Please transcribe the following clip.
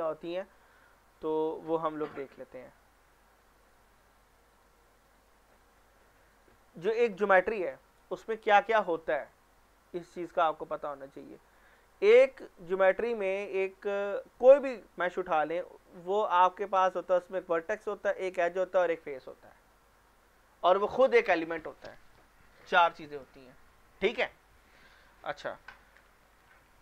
होती हैं, तो वो हम लोग देख लेते हैं। जो एक ज्योमेट्री है उसमें क्या क्या होता है, इस चीज़ का आपको पता होना चाहिए। एक ज्योमेट्री में एक कोई भी मैश उठा लें, वो आपके पास होता है, उसमें एक वर्टेक्स होता है, एक एज होता है और एक फेस होता है, और वो खुद एक एलिमेंट होता है। 4 चीज़ें होती हैं, ठीक है। अच्छा,